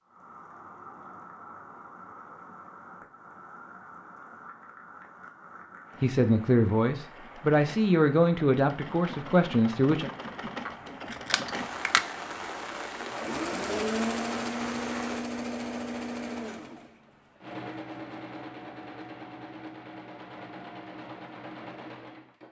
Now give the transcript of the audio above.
he said in a clear voice. "But I see you are going to adopt a course of questions through which..."